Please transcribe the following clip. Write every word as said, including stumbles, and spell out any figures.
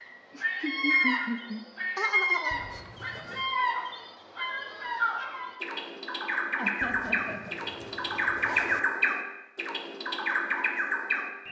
(no speech)